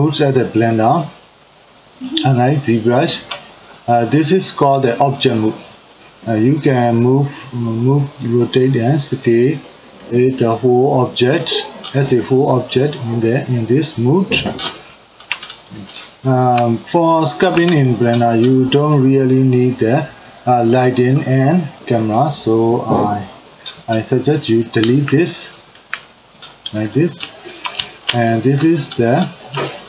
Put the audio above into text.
tools at the Blender, and I ZBrush. This is called the object move. You can move, rotate and scale the whole object as a whole object in this mode. For sculpting in Blender, you don't really need the lighting and camera, so I suggest you delete this like this. And this is the